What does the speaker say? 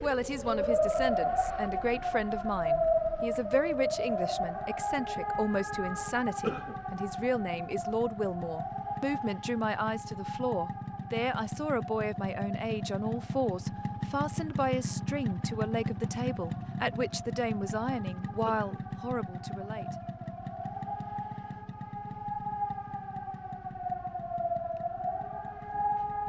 Well, it is one of his descendants, and a great friend of mine. He is a very rich Englishman, eccentric almost to insanity, and his real name is Lord Wilmore. Movement drew my eyes to the floor. There I saw a boy of my own age on all fours, fastened by a string to a leg of the table, at which the dame was ironing, while, horrible to relate,